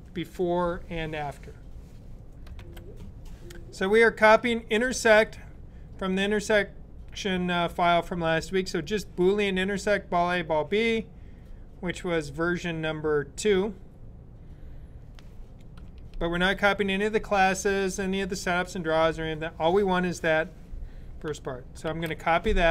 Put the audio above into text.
before and after. So we are copying intersect from the intersection file from last week. So just Boolean intersect ball A, ball B, which was version number 2. But we're not copying any of the classes, any of the setups and draws or any of that. All we want is that first part. So I'm going to copy that.